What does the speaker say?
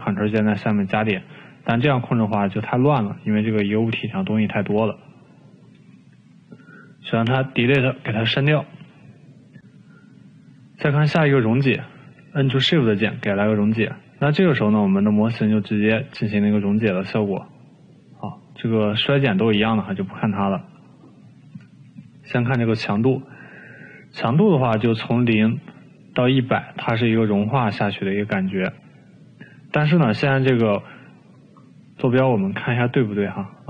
，Ctrl键在上面加点，但这样控制的话就太乱了，因为这个一个物体上东西太多了。先让它 delete 给它删掉。再看下一个溶解，摁住 Shift 键给了个溶解。那这个时候呢，我们的模型就直接进行了一个溶解的效果。好，这个衰减都一样的哈，就不看它了。先看这个强度，强度的话就从0到100，它是一个融化下去的一个感觉。但是呢，现在这个坐标我们看一下对不对哈？